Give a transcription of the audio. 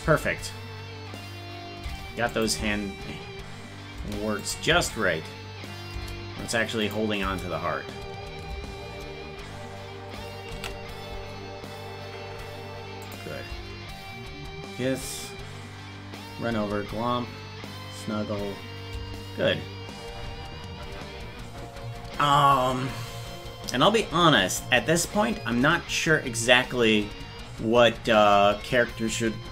Perfect. Got those hand works just right. It's actually holding on to the heart. Good. Kiss. Run over. Glomp. Snuggle. Good. And I'll be honest, at this point, I'm not sure exactly what character should